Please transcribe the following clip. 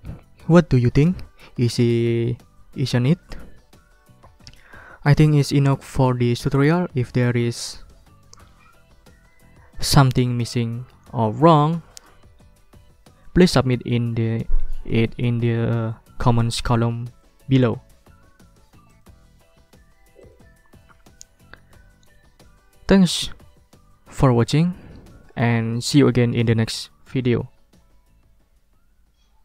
What do you think? Isn't it? I think it's enough for this tutorial. If there is something missing or wrong, please submit in the comments column below. Thanks for watching and see you again in the next video.